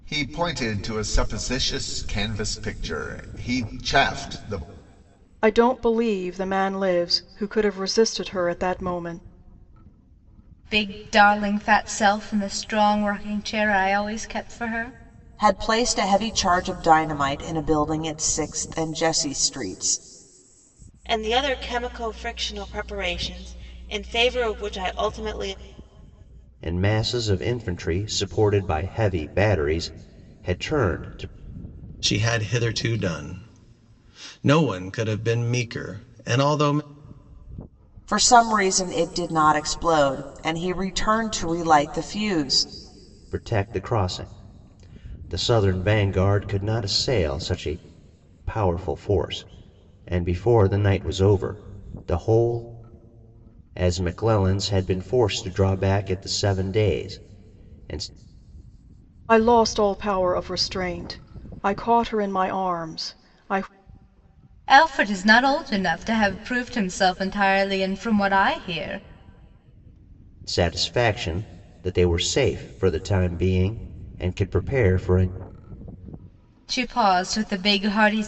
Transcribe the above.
He pointed to a supposititious canvas picture. He chaffed the boy. I don't believe the man lives who could have resisted her at that moment. Big, darling, fat self in the strong rocking chair I always kept for her. Had placed a heavy charge of dynamite in a building at 6th and Jessie Streets. And the other chemico-frictional preparations in favor of which I ultimately... And masses of infantry supported by heavy batteries had turned to... She had hitherto done. No one could have been meeker, and although... For some reason it did not explode, and he returned to relight the fuse. Protect the crossing. The Southern vanguard could not assail such a powerful force, and before the night was over, the whole, as McClellan's had been forced to draw back at the 7 days, and I lost all power of restraint. I caught her in my arms. Alfred is not old enough to have proved himself entirely, and from what I hear, satisfaction that they were safe for the time being and could prepare for a... She paused with a big, hearty